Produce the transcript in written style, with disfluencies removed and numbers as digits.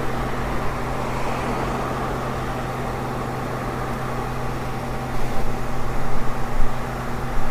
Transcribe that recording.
(no speech)